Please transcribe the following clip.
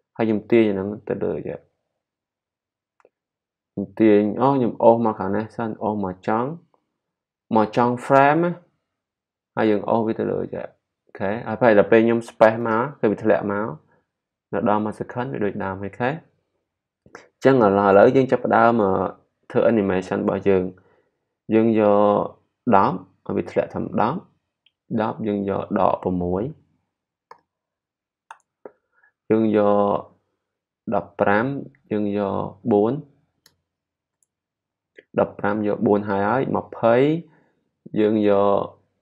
hay nhầm tiền nó từ đời vậy tiền nhầm ô mà khả năng xanh ô mà trắng frame hay dùng ô với từ đời vậy ok à phải là bên nhầm space máu cái bị thẹn máu là đo mà sẽ khấn với đôi đàm hay khác chắc là lấy dân chấp đau mà thưa animation bao giờ dân do đóm ở bị thẹn thầm đóm dân do đỏ vào muối dân do đập pram dân do 4 đập pram do 4 hai ấy mập thấy dân do